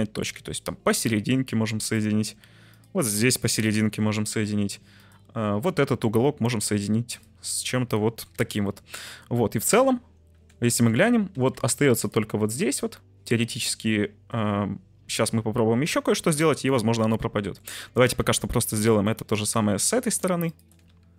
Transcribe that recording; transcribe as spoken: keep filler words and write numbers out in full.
точки. То есть там посерединке можем соединить. Вот здесь посерединке можем соединить. Вот этот уголок можем соединить с чем-то вот таким вот. Вот, и в целом, если мы глянем, вот остается только вот здесь вот. Теоретически, сейчас мы попробуем еще кое-что сделать, и, возможно, оно пропадет. Давайте пока что просто сделаем это то же самое с этой стороны.